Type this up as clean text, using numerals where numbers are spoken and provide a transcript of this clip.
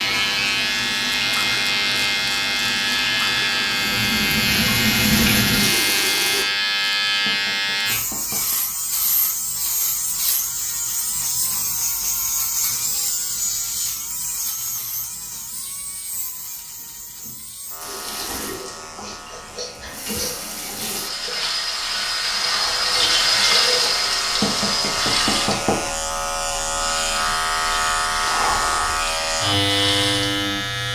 (no speech)